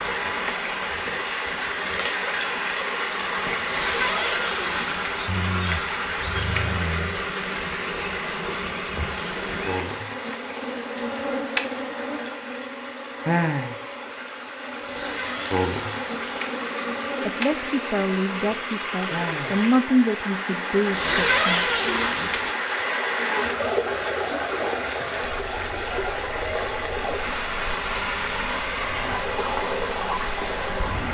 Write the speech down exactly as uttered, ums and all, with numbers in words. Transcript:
At last he fairly got his head, and nothing that we could do stopped him.